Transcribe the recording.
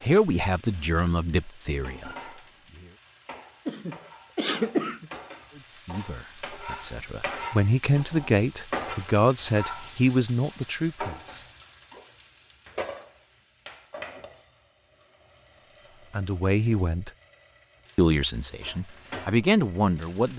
Here we have the germ of diphtheria, fever, etc. When he came to the gate, the guard said he was not the true prince. And away he went. Peculiar sensation. I began to wonder what